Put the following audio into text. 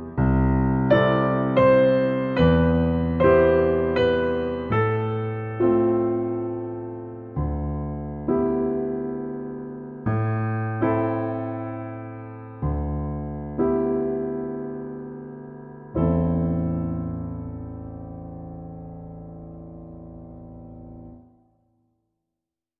(no speech)